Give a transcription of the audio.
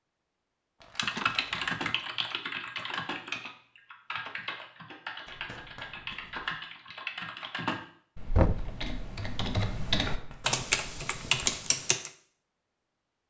(no speech)